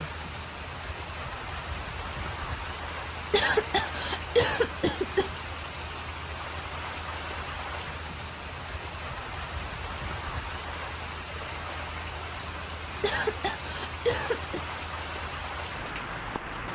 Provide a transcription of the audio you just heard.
(no speech)